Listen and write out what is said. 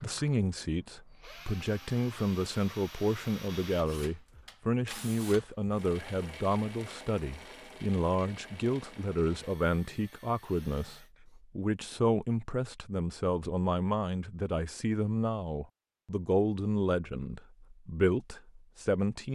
The singing seats, projecting from the central portion of the gallery, furnished me with another hebdomadal study, in large gilt letters of antique awkwardness, which so impressed themselves on my mind that I see them now. The Golden Legend, built 17